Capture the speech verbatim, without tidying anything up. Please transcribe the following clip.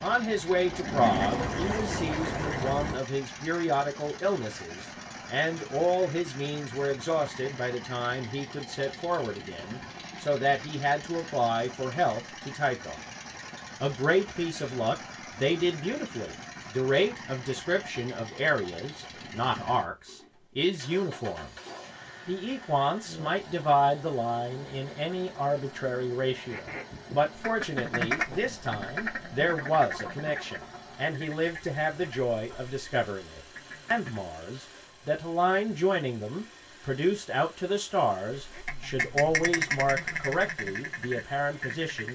On his way to Prague, he was seized with one of his periodical illnesses, and all his means were exhausted by the time he could set forward again, so that he had to apply for help to Tycho. A great piece of luck, they did beautifully. The rate of description of areas, not arcs, is uniform. The equants might divide the line in any arbitrary ratio, but fortunately, this time, there was a connection, and he lived to have the joy of discovering it. And Mars, that a line joining them, produced out to the stars, should always mark correctly the apparent position